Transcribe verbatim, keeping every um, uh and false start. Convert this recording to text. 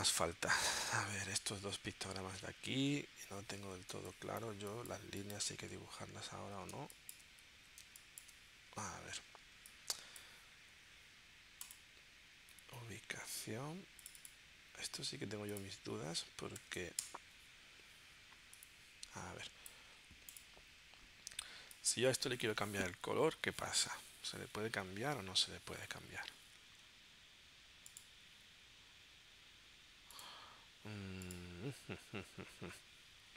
más falta? A ver, estos dos pictogramas de aquí, no tengo del todo claro yo las líneas, si hay que dibujarlas ahora o no. A ver. Ubicación. Esto sí que tengo yo mis dudas porque... A ver. Si yo a esto le quiero cambiar el color, ¿qué pasa? ¿Se le puede cambiar o no se le puede cambiar?